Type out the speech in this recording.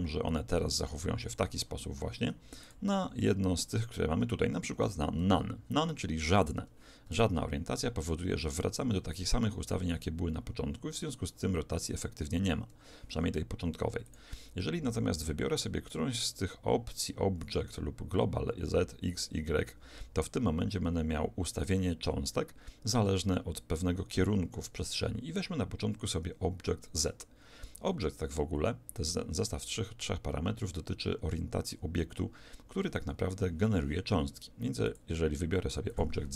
że one teraz zachowują się w taki sposób właśnie na jedno z tych, które mamy tutaj, na przykład na none. None, czyli żadne. Żadna orientacja powoduje, że wracamy do takich samych ustawień, jakie były na początku i w związku z tym rotacji efektywnie nie ma, przynajmniej tej początkowej. Jeżeli natomiast wybiorę sobie którąś z tych opcji object lub global z, x, y, to w tym momencie będę miał ustawienie cząstek zależne od pewnego kierunku w przestrzeni i weźmy na początku sobie object z. Object tak w ogóle, to jest zestaw trzech parametrów, dotyczy orientacji obiektu, który tak naprawdę generuje cząstki. Więc jeżeli wybiorę sobie object